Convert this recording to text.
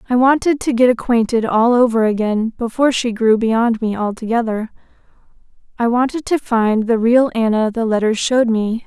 I wanted to get acquainted all over again before she grew beyond me altogether. I wanted to find the real Anna the letters showed me